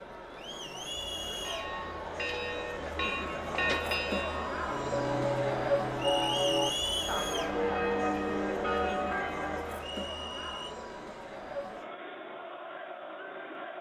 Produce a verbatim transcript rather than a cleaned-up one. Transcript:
(no speech)